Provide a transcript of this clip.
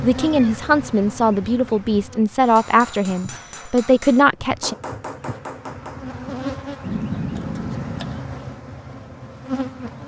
The king and his huntsmen saw the beautiful beast and set off after him, but they could not catch him.